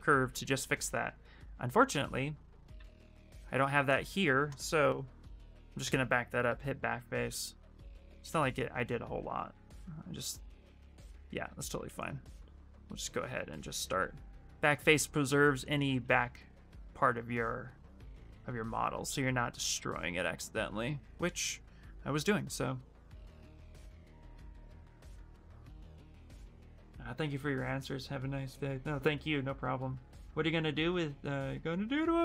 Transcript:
curve to just fix that. Unfortunately, I don't have that here, so I'm just going to back that up, hit backspace. It's not like I did a whole lot. Yeah, that's totally fine. We'll just go ahead and just start. Backface preserves any back part of your model, so you're not destroying it accidentally, which I was doing, so. Thank you for your answers. Have a nice day. No, thank you. No problem. What are you going to do with,